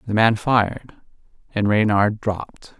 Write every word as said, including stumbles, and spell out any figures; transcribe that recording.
The man fired, and Reynard dropped.